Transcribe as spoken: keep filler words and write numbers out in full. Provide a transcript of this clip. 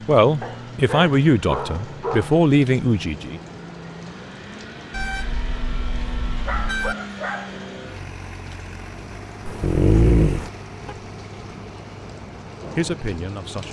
Well, if I were you, Doctor, before leaving Ujiji, his opinion of such